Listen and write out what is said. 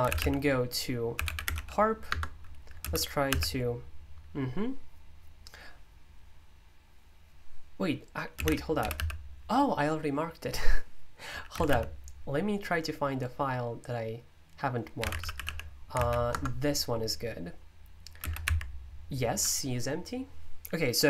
can go to harp. Let's try to, wait, hold up. Oh, I already marked it. Hold up. Let me try to find the file that I haven't marked. This one is good. Yes, C is empty. Okay, so